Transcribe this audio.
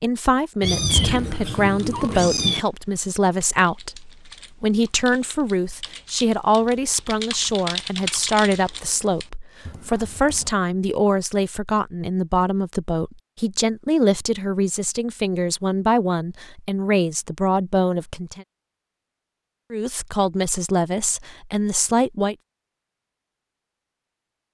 In 5 minutes, Kemp had grounded the boat and helped Mrs. Levis out. When he turned for Ruth, she had already sprung ashore and had started up the slope. For the first time, the oars lay forgotten in the bottom of the boat. He gently lifted her resisting fingers one by one and raised the broad bone of content. "Ruth," called Mrs. Levis, and the slight white